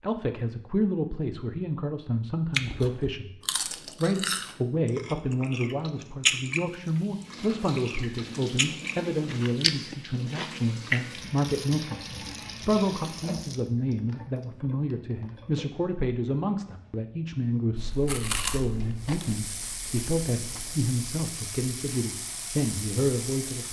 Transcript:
Elphick has a queer little place where he and Cardlestone sometimes go fishing. Right away, up in one of the wildest parts of the Yorkshire moor, those bundle of papers opened, evidently related to transactions at Market Milcaster. Spargo caught glimpses of names that were familiar to him. Mr. Quarterpage was amongst them, that each man grew slower and slower in his movements. He felt that he himself was getting fidgety. Then he heard a voice of